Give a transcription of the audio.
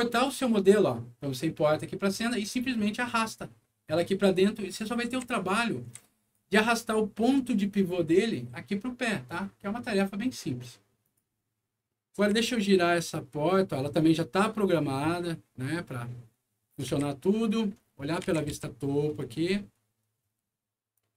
cortar o seu modelo, ó, para você importa aqui para a cena e simplesmente arrasta ela aqui para dentro. E você só vai ter o trabalho de arrastar o ponto de pivô dele aqui para o pé, tá? Que é uma tarefa bem simples. Agora deixa eu girar essa porta, ó, ela também já está programada, né, para funcionar tudo. Olhar pela vista topo aqui.